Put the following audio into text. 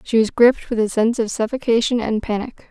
She was gripped with a sense of suffocation and panic.